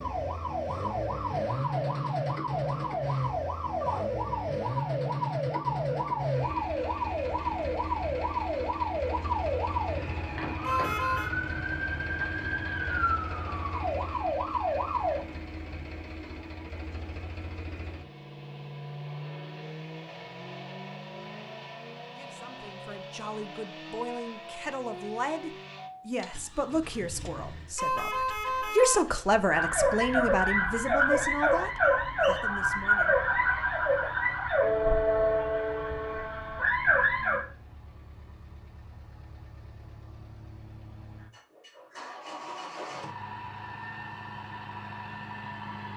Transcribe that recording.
Jolly good boiling kettle of lead? Yes, but look here, Squirrel, said Robert. You're so clever at explaining about invisibleness and all that. Nothing this morning.